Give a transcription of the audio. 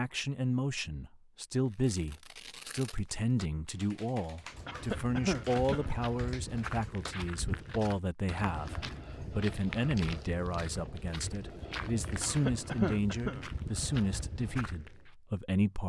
action and motion, still busy, still pretending to do all, to furnish all the powers and faculties with all that they have. But if an enemy dare rise up against it, it is the soonest endangered, the soonest defeated of any part.